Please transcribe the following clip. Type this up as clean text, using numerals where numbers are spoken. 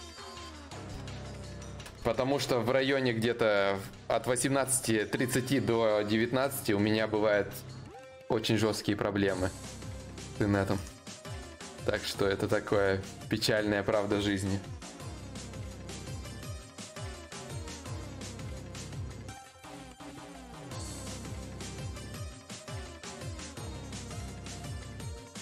Потому что в районе где-то от 18:30 до 19 у меня бывают очень жесткие проблемы с интернетом. Так что это такое печальная правда жизни.